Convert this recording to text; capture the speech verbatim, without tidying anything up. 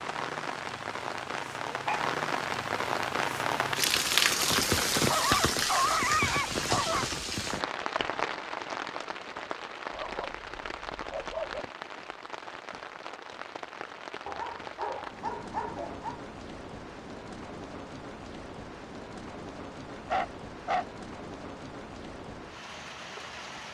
(no speech)